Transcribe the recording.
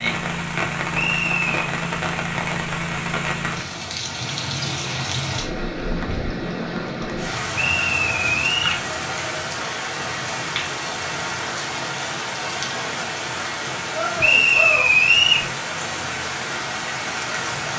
(no speech)